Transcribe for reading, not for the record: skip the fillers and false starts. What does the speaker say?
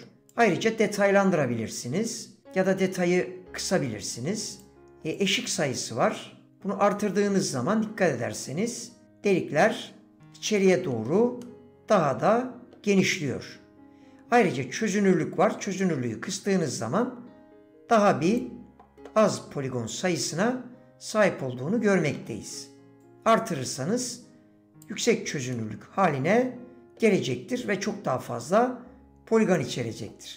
Ayrıca detaylandırabilirsiniz ya da detayı kısabilirsiniz. Eşik sayısı var. Bunu artırdığınız zaman dikkat ederseniz delikler içeriye doğru daha da genişliyor. Ayrıca çözünürlük var. Çözünürlüğü kıstığınız zaman daha bir az poligon sayısına sahip olduğunu görmekteyiz. Artırırsanız yüksek çözünürlük haline gelecektir ve çok daha fazla poligon içerecektir.